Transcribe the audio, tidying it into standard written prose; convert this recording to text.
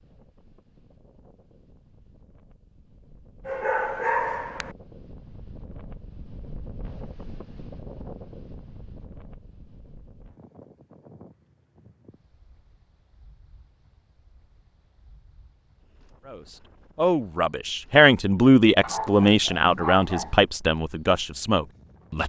Roast. Oh, rubbish. Harrington blew the exclamation out around his pipe stem with a gush of smoke.